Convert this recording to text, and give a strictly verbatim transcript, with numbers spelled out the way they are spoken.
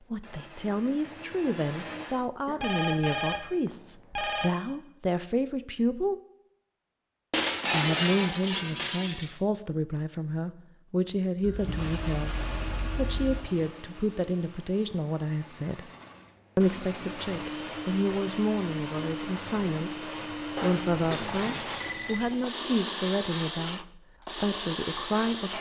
What they tell me is true, then. Thou art an enemy of our priests. Thou, their favorite pupil? I had no intention of trying to force the reply from her, which she had hitherto withheld, but she appeared to put that interpretation of what I had said. Unexpected check, and he was mourning about it in silence. One further outside, who had not ceased ferreting about, uttered a cry of